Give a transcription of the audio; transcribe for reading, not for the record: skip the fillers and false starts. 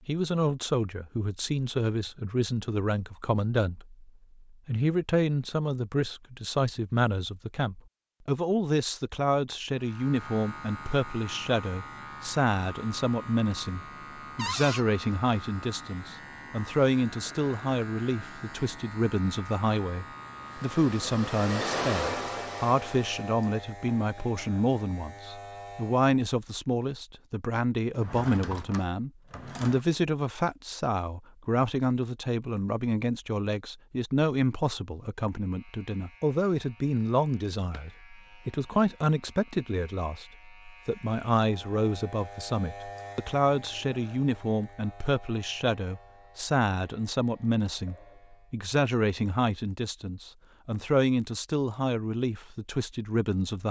He was an old soldier who had seen service and risen to the rank of commandant, and he retained some of the brisk, decisive manners of the camp. Over all this the clouds shed a uniform and purplish shadow, sad and somewhat menacing, exaggerating height and distance, and throwing into still higher relief the twisted ribbons of the highway. The food is sometimes stale. Hard fish and omelette have been my portion more than once. The wine is of the smallest, the brandy abominable to man, and the visit of a fat sow grouting under the table and rubbing against your legs is no impossible accompaniment to dinner. Although it had been long desired, it was quite unexpectedly at last that my eyes rose above the summit. The clouds shed a uniform and purplish shadow, sad and somewhat menacing, exaggerating height and distance, and throwing into still higher relief the twisted ribbons of the